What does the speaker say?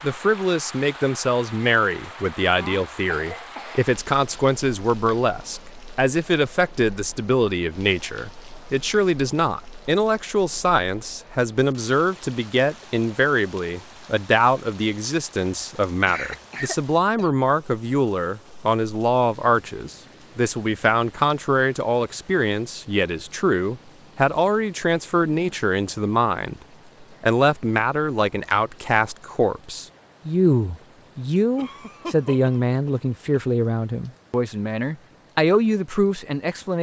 The frivolous make themselves merry with the ideal theory, if its consequences were burlesque, as if it affected the stability of nature. It surely does not. Intellectual science has been observed to beget invariably a doubt of the existence of matter. The sublime remark of Euler on his law of arches, "This will be found contrary to all experience, yet is true," had already transferred nature into the mind, and left matter like an outcast corpse. You, said the young man, looking fearfully around him. Voice and manner. I owe you the proofs and explanations